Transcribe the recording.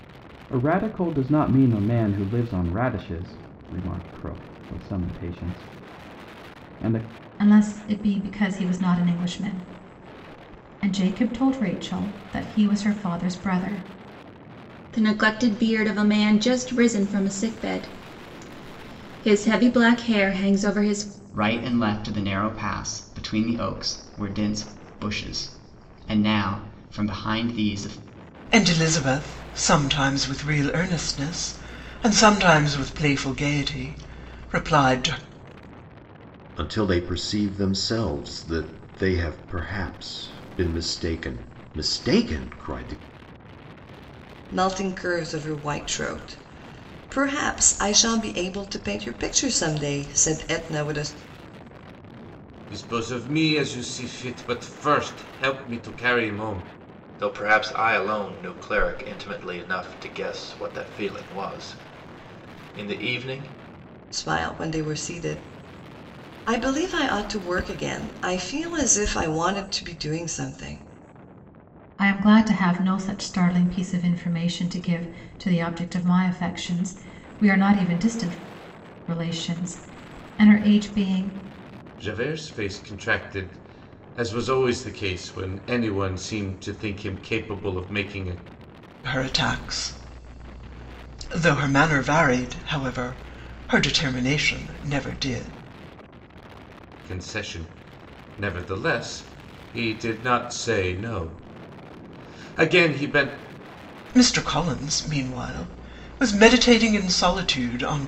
"A Radical does not mean a man who lives on radishes," remarked Crook, with some impatience. Unless it be because he was not an Englishman. And Jacob told Rachel that he was her father's brother. The neglected beard of a man just risen from a sickbed. His heavy black hair hangs over his right and left of the narrow pass between the oaks were dense bushes, and now, from behind these... And Elizabeth, sometimes with real earnestness, and sometimes with playful gaiety, replied, "Until they perceive themselves that they have perhaps been mistaken." "Mistaken?" cried the... Melting curves of her white throat. "Perhaps I shall be able to paint your picture some day," said Edna with a... "Dispose of me as you see fit, but first help me to carry him home." Though perhaps I alone knew Cleric intimately enough to guess what that feeling was. In the evening, smiled when they were seated, "I believe I ought to work again. I feel as if I wanted to be doing something." I am glad to have no such startling piece of information to give to the object of my affections. We are not even distant relations, and her age being... Javert's face contracted, as was always the case when anyone seemed to think him capable of making her attacks. Though her manner varied, however, her determination never did. Concession. Nevertheless, he did not say no. Again he bent... Mr. Collins, meanwhile, was meditating in solitude on